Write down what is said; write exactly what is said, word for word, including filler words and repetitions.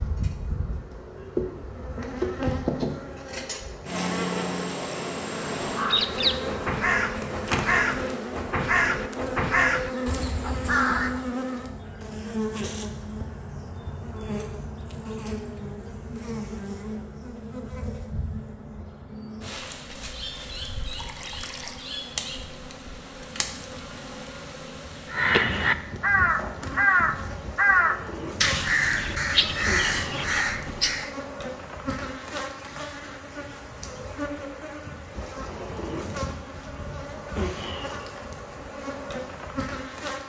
(no speech)